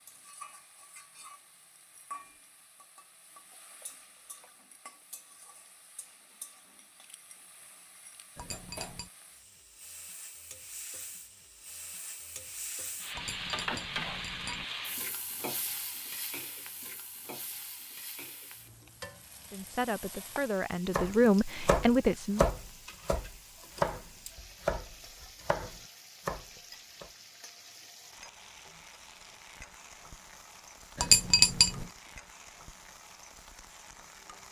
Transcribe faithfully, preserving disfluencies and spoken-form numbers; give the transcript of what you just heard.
Set up at the further end of the room, and with its